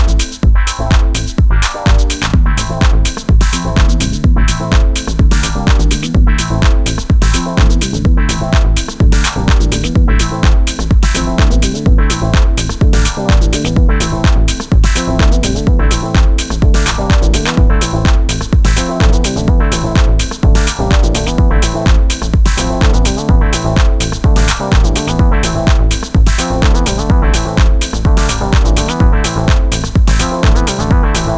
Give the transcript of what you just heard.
(no speech)